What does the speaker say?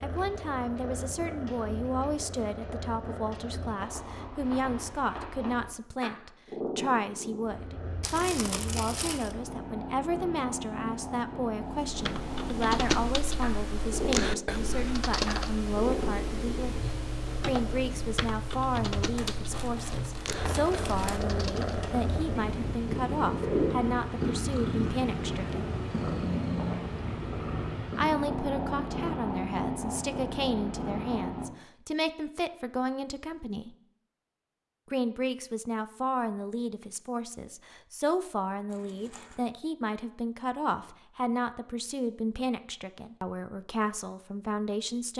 At one time, there was a certain boy who always stood at the top of Walter's class, whom young Scott could not supplant, try as he would. Finally, Walter noticed that whenever the master asked that boy a question, the latter always fumbled with his fingers at a certain button on the lower part of the ear. Green Breeks was now far in the lead of his forces, so far in the lead that he might have been cut off, had not the pursued been panic-stricken. I only put a cocked hat on their heads and stick a cane into their hands, to make them fit for going into company. Green Breeks was now far in the lead of his forces, so far in the lead that he might have been cut off, had not the pursued been panic-stricken. Tower or castle from foundation stone